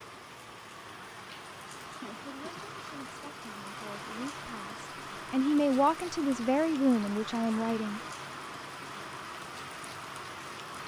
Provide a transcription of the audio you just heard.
And he may walk into this very room in which I am writing.